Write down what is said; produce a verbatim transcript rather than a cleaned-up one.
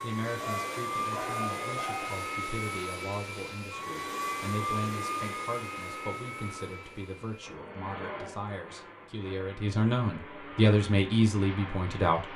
The Americans frequently term what we should call cupidity a laudable industry, and they blame this faint-heartedness what we consider to be the virtue of moderate desires. Peculiarities are known. The others may easily be pointed out.